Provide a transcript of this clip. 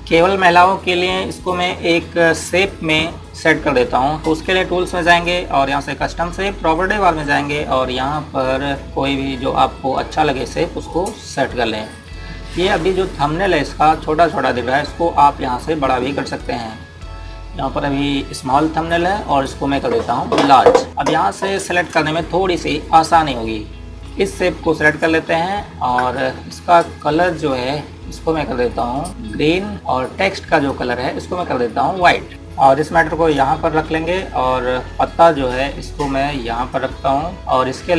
केवल महिलाओं के लिए इसको मैं एक शेप में सेट कर देता हूं। तो उसके लिए टूल्स में जाएंगे और यहां से कस्टम शेप, प्रॉपर्टी बार में जाएंगे और यहां पर कोई भी जो आपको अच्छा लगे शेप उसको सेट कर लें। ये अभी जो थंबनेल है इसका छोटा छोटा दिख रहा है, इसको आप यहां से बड़ा भी कर सकते हैं। यहाँ पर अभी स्मॉल थंबनेल है और इसको मैं कर देता हूँ लार्ज। अब यहाँ से सेलेक्ट करने में थोड़ी सी आसानी होगी। इस शेप को सेलेक्ट कर लेते हैं और इसका कलर जो है इसको मैं कर देता हूँ ग्रीन और टेक्स्ट का जो कलर है इसको मैं कर देता हूँ वाइट। और इस मैटर को यहाँ पर रख लेंगे और पत्ता जो है इसको मैं यहाँ पर रखता हूँ और इसके